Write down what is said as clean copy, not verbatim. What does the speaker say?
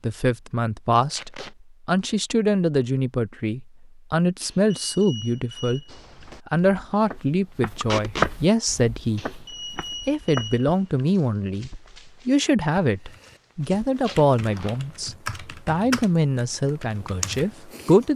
The 5th month passed, and she stood under the juniper tree, and it smelled so beautiful, and her heart leaped with joy. "Yes," said he, "if it belonged to me only, you should have it. Gathered up all my bones, tied them in a silk handkerchief, go to